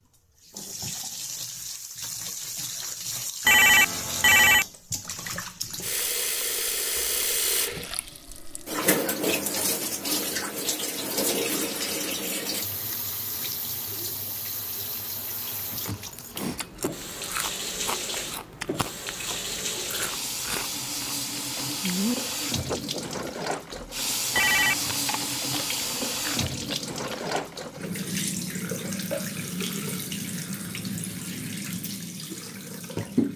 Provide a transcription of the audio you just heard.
(no speech)